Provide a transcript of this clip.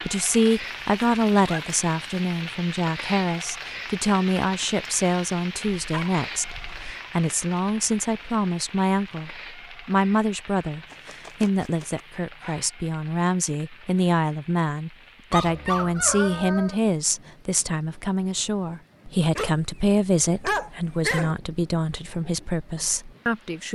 But you see, I got a letter this afternoon from Jack Harris to tell me our ship sails on Tuesday next, and it's long since I promised my uncle, my mother's brother, him that lives at Kirk Christ beyond Ramsey in the Isle of Man, that I'd go and see him and his this time of coming ashore. He had come to pay a visit and was not to be daunted from his purpose.